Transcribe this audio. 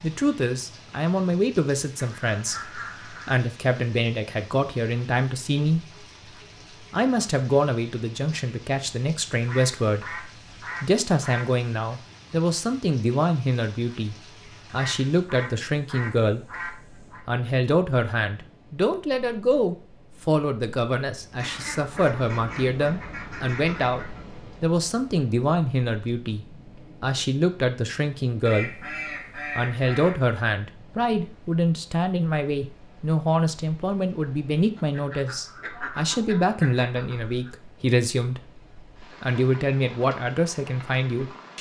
The truth is, I am on my way to visit some friends, and if Captain Benedek had got here in time to see me, I must have gone away to the junction to catch the next train westward. Just as I am going now, there was something divine in her beauty, as she looked at the shrinking girl and held out her hand. "Don't let her go," followed the governess as she suffered her martyrdom and went out. There was something divine in her beauty, as she looked at the shrinking girl and held out her hand. "Pride wouldn't stand in my way. No honest employment would be beneath my notice. I shall be back in London in a week," he resumed, "and you will tell me at what address I can find you."